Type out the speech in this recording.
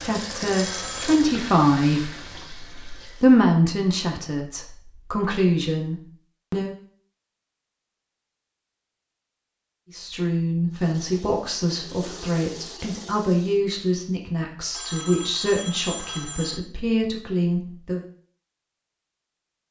Chapter 25. The Mountain Shattered. Conclusion. No strewn fancy boxes of thread and other useless knickknacks to which certain shopkeepers appear to cling, though